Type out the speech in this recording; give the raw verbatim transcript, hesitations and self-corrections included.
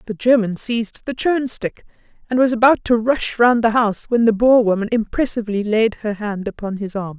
The German seized the churn stick, and was about to rush round the house when the Boer woman impressively laid her hand upon his arm.